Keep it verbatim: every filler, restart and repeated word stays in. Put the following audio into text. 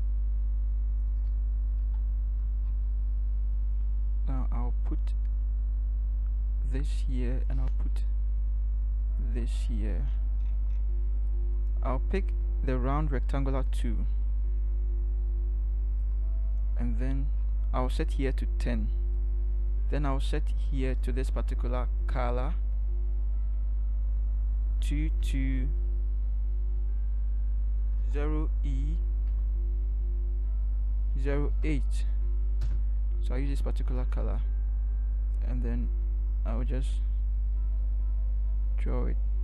Now I'll put this here and I'll put this here. I'll pick the round rectangular two and then I'll set here to ten. Then I'll set here to this particular color two two zero E zero eight. So I use this particular color and then I'll just draw it